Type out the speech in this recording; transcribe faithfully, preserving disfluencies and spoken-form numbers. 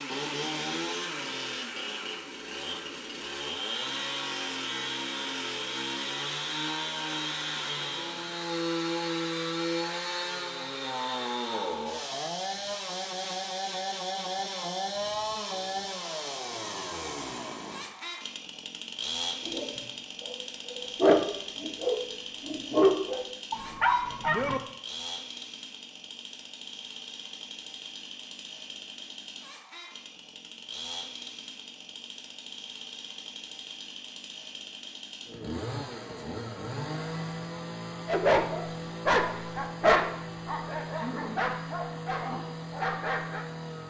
(no speech)